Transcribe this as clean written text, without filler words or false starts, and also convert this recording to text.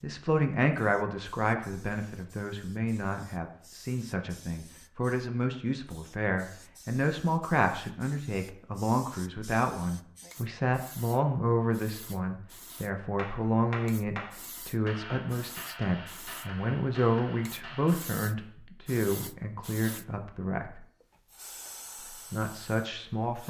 This floating anchor I will describe for the benefit of those who may not have seen such a thing, for it is a most useful affair, and no small craft should undertake a long cruise without one. We sat long over this one, therefore prolonging it to its utmost extent, and when it was over we both turned to and cleared up the wreck. Not such small